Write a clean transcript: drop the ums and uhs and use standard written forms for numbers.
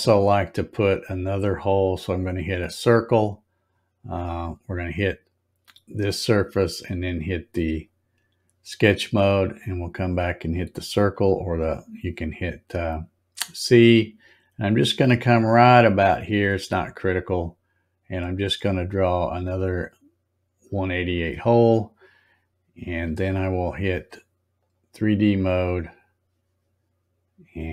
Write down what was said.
also like to put another hole, so I'm going to hit a circle. We're going to hit this surface and then hit the sketch mode, and we'll come back and hit the circle, or you can hit C. And I'm just going to come right about here. It's not critical. And I'm just going to draw another 188 hole, and then I will hit 3D mode